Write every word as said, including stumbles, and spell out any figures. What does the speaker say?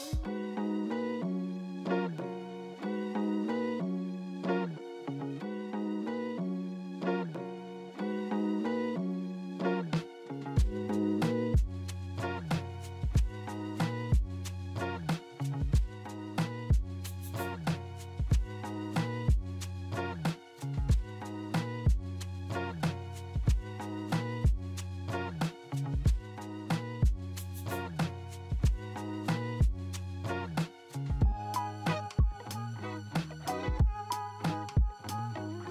(no speech)